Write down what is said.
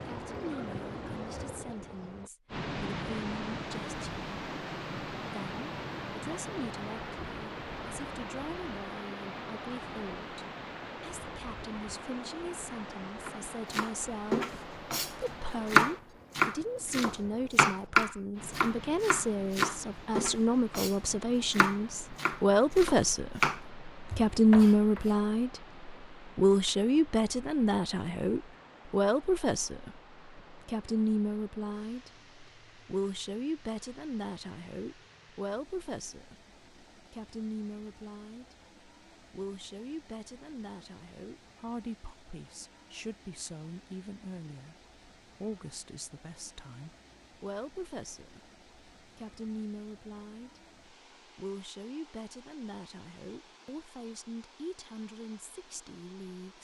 Dr. Nemo finished his sentence with a vehement gesture. Then, addressing me directly, as if to drive away an ugly thought. As the captain was finishing his sentence, I said to myself, "Good poem." He didn't seem to notice my presence and began a series of astronomical observations. "Well, Professor," Captain Nemo replied, "we'll show you better than that, I hope." "Well, Professor," Captain Nemo replied, "we'll show you better than that, I hope." "Well, Professor," Captain Nemo replied, "we'll show you better than that, I hope." Hardy poppies should be sown even earlier. August is the best time. "Well, Professor," Captain Nemo replied, "we'll show you better than that, I hope." 4,860 leagues